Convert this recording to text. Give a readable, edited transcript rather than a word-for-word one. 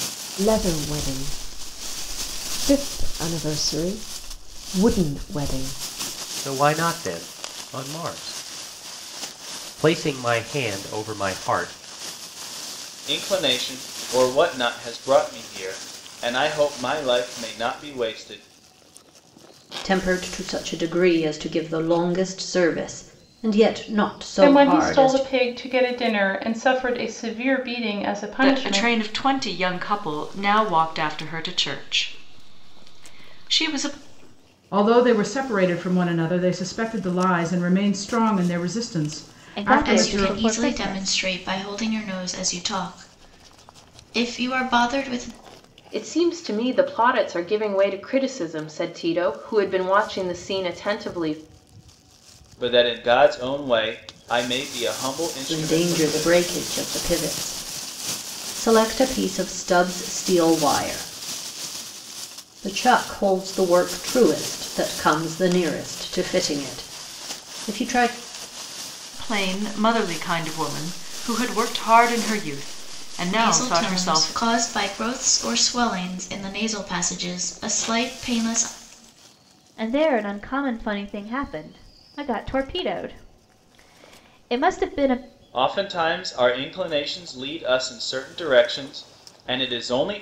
leather wedding. 5th anniversary, wooden wedding. So why not then, on Mars? Placing my hand over my heart. Inclination or whatnot has brought me here, and I hope my life may not be wasted. Tempered to such a degree as to give the longest service, and yet not so hard. And when he stole the pig to get a dinner and suffered a severe beating as a punishment, a train of 20 young couple now walked after her to church. Although they were separated from one another, they suspected the lies and remained strong in their resistance. As you can easily demonstrate by holding your nose as you talk. If you are bothered with... It seems to me the plaudits are giving way to criticism, said Tito, who had been watching the scene attentively. But that in God's own way, I may be a humble instrument... Endanger the breakage of the pivots. Select a piece of Stubbs steel wire. The chuck holds the work truest that comes the nearest to fitting it. If you try... Plain, motherly kind of woman who had worked hard in her youth and now nasal thought herself caused by growths or swellings in the nasal passages, a slight painless. And there an uncommon funny thing happened. I got torpedoed. It must have been a... Oftentimes our inclinations lead us in certain directions, and it is only